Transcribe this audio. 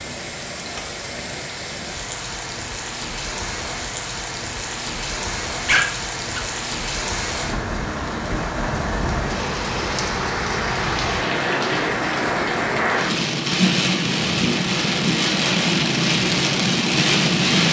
(no speech)